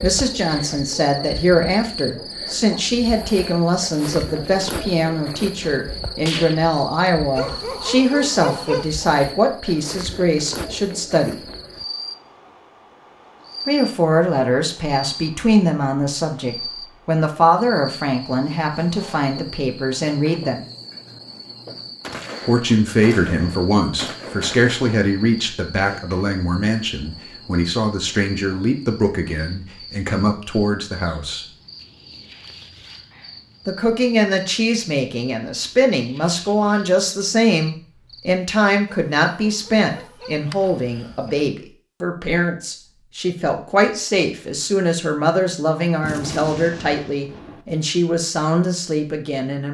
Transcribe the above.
Mrs. Johnson said that hereafter, since she had taken lessons of the best piano teacher in Grinnell, Iowa, she herself would decide what pieces Grace should study. 3 or 4 letters passed between them on the subject, when the father of Franklin happened to find the papers and read them. Fortune favored him for once, for scarcely had he reached the back of the Langmore mansion when he saw the stranger leap the brook again and come up towards the house. The cooking and the cheese-making and the spinning must go on just the same, and time could not be spent in holding a baby. For parents, she felt quite safe as soon as her mother's loving arms held her tightly and she was sound asleep again in